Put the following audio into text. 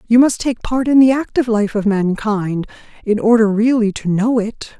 You must take part in the active life of mankind in order really to know it.